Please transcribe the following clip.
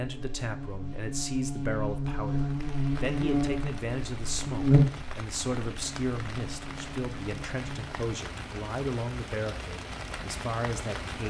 entered the tap room and had seized the barrel of powder. Then he had taken advantage of the smoke and the sort of obscure mist which filled the entrenched enclosure to glide along the barricade as far as that cave